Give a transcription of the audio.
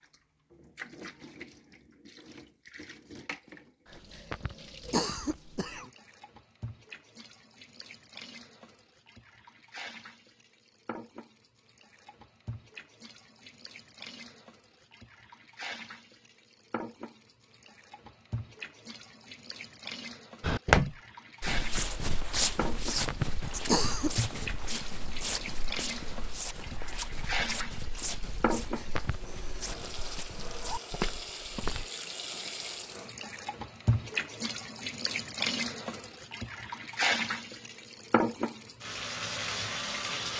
(no speech)